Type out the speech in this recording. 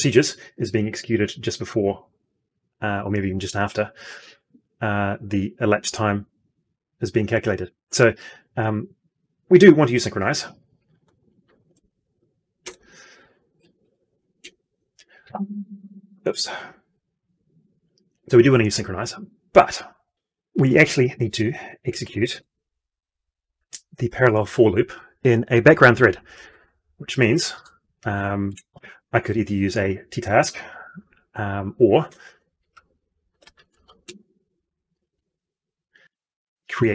procedures is being executed just before, or maybe even just after, the elapsed time is being calculated. So we do want to use synchronize. Oops. So we do want to use synchronize, but we actually need to execute the parallel for loop in a background thread, which means I could either use a t-task or